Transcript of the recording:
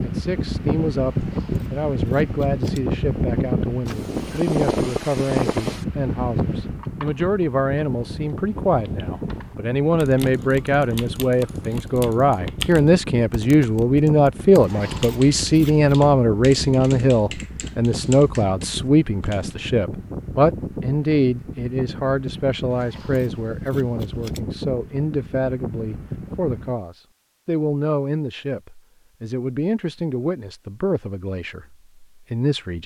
At 6, steam was up, and I was right glad to see the ship back out to windward, leaving us to recover anchors and hawsers. The majority of our animals seem pretty quiet now, but any one of them may break out in this way if things go awry. Here in this camp, as usual, we do not feel it much, but we see the anemometer racing on the hill and the snow clouds sweeping past the ship. But, indeed, it is hard to specialize praise where everyone is working so indefatigably for the cause. They will know in the ship, as it would be interesting to witness the birth of a glacier in this region.